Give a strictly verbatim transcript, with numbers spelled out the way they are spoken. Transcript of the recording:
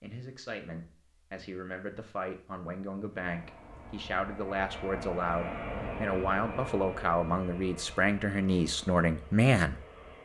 In his excitement, as he remembered the fight on Waingunga Bank, he shouted the last words aloud, and a wild buffalo cow among the reeds sprang to her knees, snorting, "Man!"